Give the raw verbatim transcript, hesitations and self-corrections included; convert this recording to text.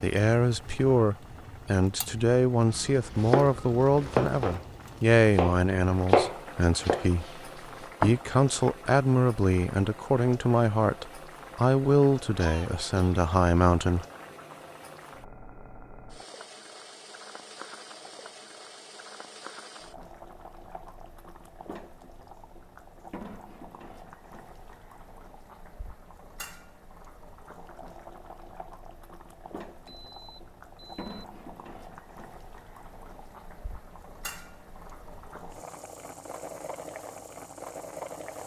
The air is pure, and today one seeth more of the world than ever. Yea, mine animals, answered he, ye counsel admirably, and according to my heart. I will today ascend a high mountain.